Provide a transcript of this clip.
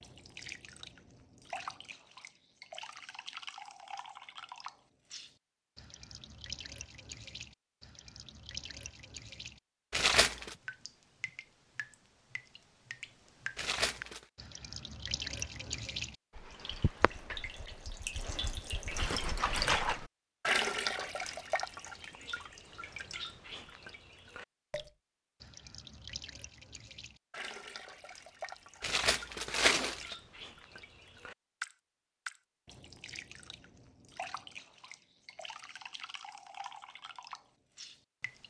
(no speech)